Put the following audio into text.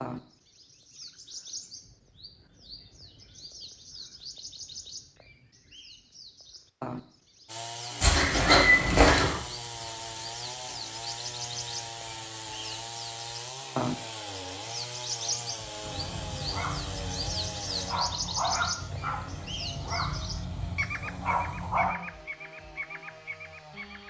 (no speech)